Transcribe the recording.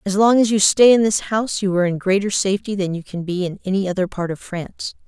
As long as you stay in this house, you are in greater safety than you can be in any other part of France.